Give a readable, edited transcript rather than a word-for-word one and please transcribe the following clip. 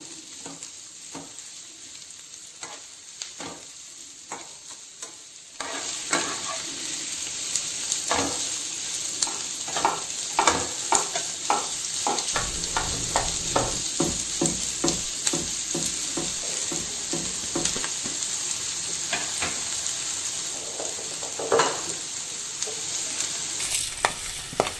(no speech)